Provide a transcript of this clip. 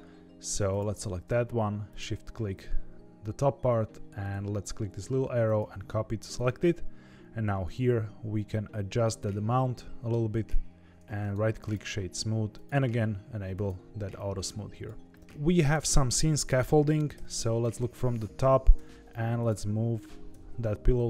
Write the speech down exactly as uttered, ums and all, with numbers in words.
So let's select that one, shift click the top part, and let's click this little arrow and copy to select it. And now here we can adjust that amount a little bit and right click shade smooth, and again enable that auto smooth here. We have some scene scaffolding, so let's look from the top and let's move that pillow